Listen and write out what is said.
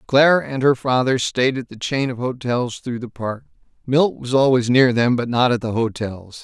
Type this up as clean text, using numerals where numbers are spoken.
Claire and her father stayed at the chain of hotels through the park. Milt was always near them, but not at the hotels.